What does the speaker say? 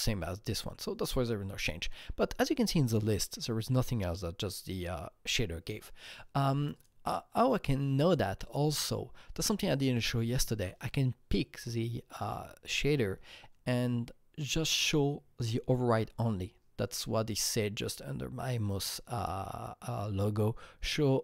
same as this one. So that's why there is no change. But as you can see in the list, there is nothing else that just the shader gave. How I can know that also, that's something I didn't show yesterday. I can pick the shader and just show the override only. That's what it said just under my mouse logo, show